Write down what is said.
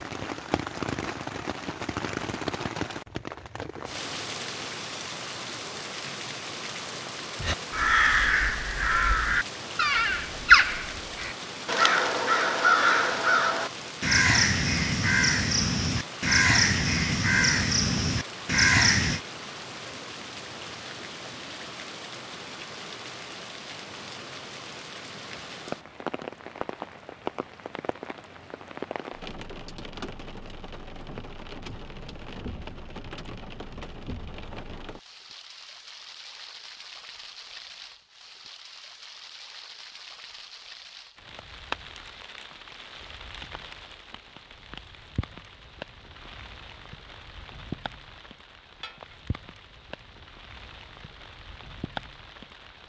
(no speech)